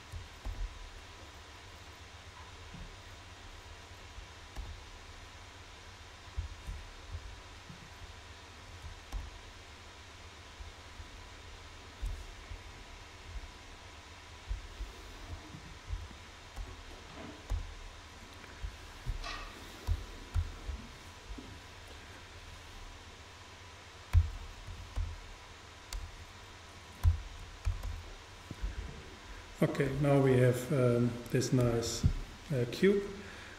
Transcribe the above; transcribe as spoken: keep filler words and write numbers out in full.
Okay, now we have um, this nice uh, cube.